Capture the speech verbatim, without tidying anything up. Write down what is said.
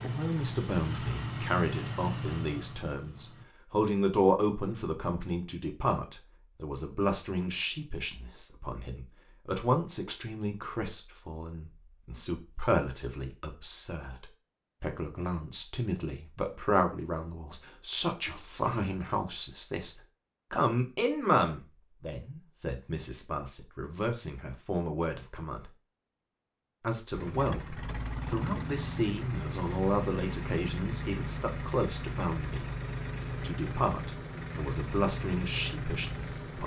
Although Mister Bounderby carried it off in these terms, holding the door open for the company to depart, there was a blustering sheepishness upon him, at once extremely crestfallen and superlatively absurd. Pegler glanced timidly but proudly round the walls. "Such a fine house as this! Come in, mum!" Then said Missus Sparsit, reversing her former word of command. As to the well, throughout this scene, as on all other late occasions, he had stuck close to Bounderby. To depart, there was a blustering sheepishness